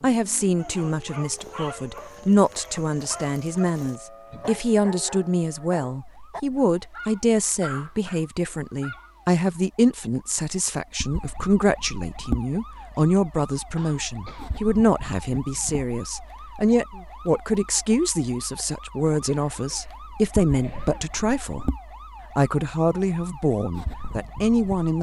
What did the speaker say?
I have seen too much of Mr. Crawford not to understand his manners. If he understood me as well, he would, I dare say, behave differently. I have the infinite satisfaction of congratulating you on your brother's promotion. He would not have him be serious, and yet what could excuse the use of such words in office if they meant but to trifle? I could hardly have borne that anyone in the